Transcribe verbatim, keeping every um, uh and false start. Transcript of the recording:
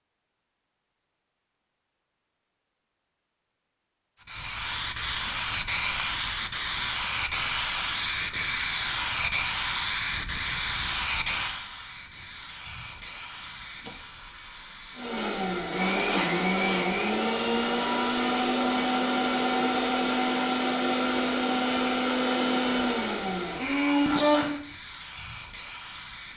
(no speech)